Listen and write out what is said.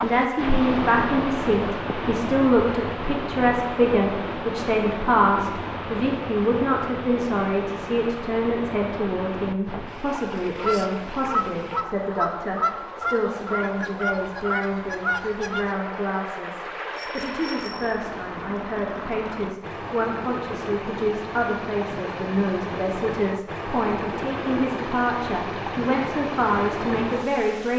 and as he leaned back in his seat he still looked at the picturesque figure which they had passed, as if he would not have been sorry to see it turn its head toward him. "Possibly it will, possibly," said the Doctor, still surveying Gervase blandly through his round glasses. "But it isn't the first time I have heard of painters who unconsciously produced other faces than those of their sitters. To the point of taking his departure he went so far as to make a very graceful